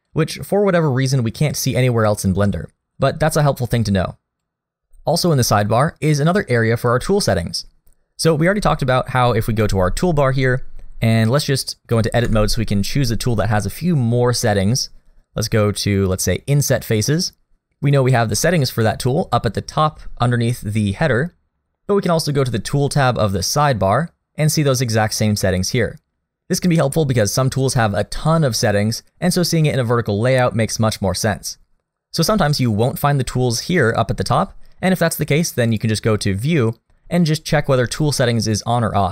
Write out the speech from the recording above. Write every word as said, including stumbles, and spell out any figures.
which for whatever reason we can't see anywhere else in Blender, but that's a helpful thing to know. Also in the sidebar is another area for our tool settings. So we already talked about how if we go to our toolbar here, and let's just go into edit mode so we can choose a tool that has a few more settings. Let's go to, let's say, Inset Faces. We know we have the settings for that tool up at the top underneath the header, but we can also go to the Tool tab of the sidebar and see those exact same settings here. This can be helpful because some tools have a ton of settings, and so seeing it in a vertical layout makes much more sense. So sometimes you won't find the tools here up at the top, and if that's the case, then you can just go to View and just check whether tool settings is on or off.